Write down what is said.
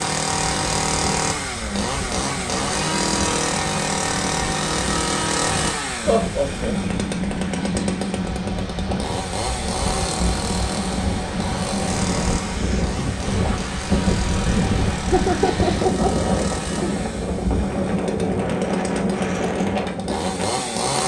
(no speech)